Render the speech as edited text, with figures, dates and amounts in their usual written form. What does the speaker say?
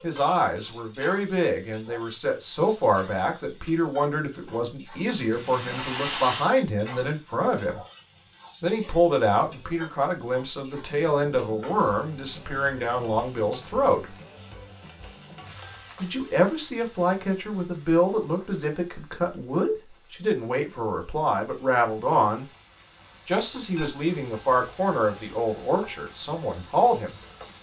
His eyes were very big, and they were set so far back that Peter wondered if it wasn't easier for him to look behind him than in front of him. Then he pulled it out, and Peter caught a glimpse of the tail end of a worm disappearing down Long Bill's throat. "Did you ever see a flycatcher with a bill that looked as if it could cut wood?" She didn't wait for a reply, but rattled on. Just as he was leaving the far corner of the Old Orchard, some one called him.